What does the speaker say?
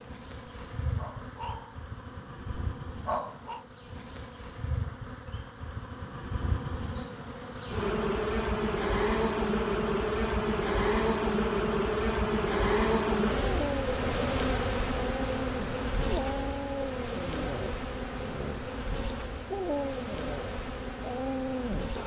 (no speech)